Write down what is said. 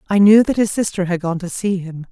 I knew that his sister had gone to see him,